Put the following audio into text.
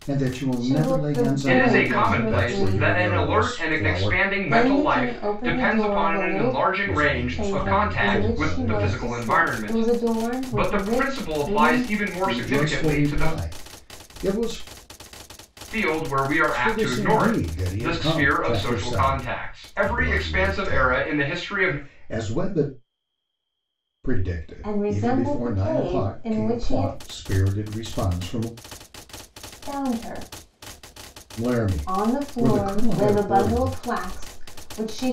and that you will never lay hands on. It is a commonplace that an alert and expanding mental life depends upon an enlarging range of contact with the physical environment. But the principle applies even more significantly to the field where we are apt to ignore it, the sphere of social contacts. Every expansive era in the history of... As Webber predicted, even before 9 o'clock came a spirited response from... Found her. Laramie. On the floor, with a bundle of flax, which she